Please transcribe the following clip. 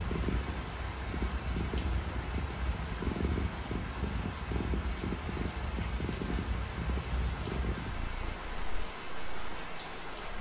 (no speech)